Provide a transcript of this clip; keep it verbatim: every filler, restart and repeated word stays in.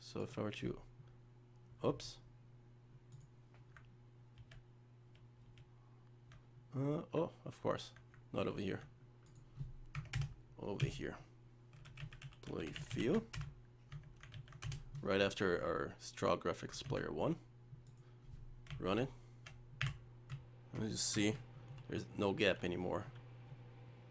So if I were to, oops. Uh, oh, of course, not over here. Over here. Play field. Right after our Straw Graphics Player one. Run it. Let me just see. There's no gap anymore.